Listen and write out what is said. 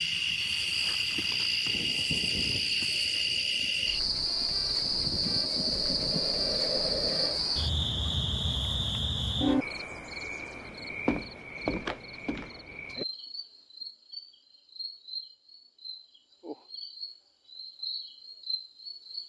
(no speech)